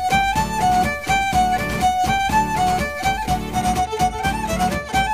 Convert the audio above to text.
(no speech)